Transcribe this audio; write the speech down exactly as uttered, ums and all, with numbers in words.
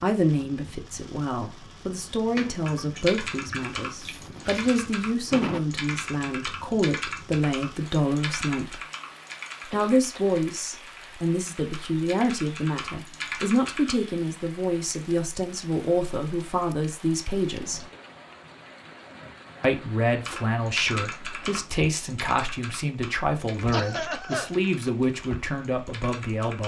Either name befits it well, for the story tells of both these matters, but it is the use of wont in this land to call it the Lay of the Dolorous Lamp. Now this voice, and this is the peculiarity of the matter, is not to be taken as the voice of the ostensible author who fathers these pages. White red flannel shirt. His tastes in costume seemed a trifle lurid, the sleeves of which were turned up above the elbow.